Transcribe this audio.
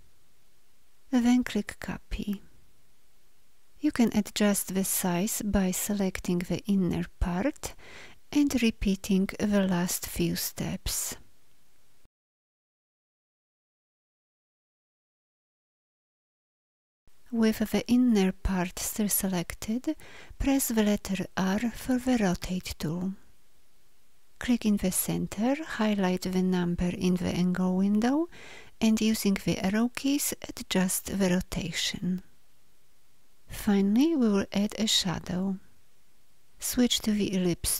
Then click Copy. You can adjust the size by selecting the inner part and repeating the last few steps. With the inner part still selected, press the letter R for the Rotate tool. Click in the center, highlight the number in the angle window, and using the arrow keys, adjust the rotation. Finally, we will add a shadow. Switch to the Ellipse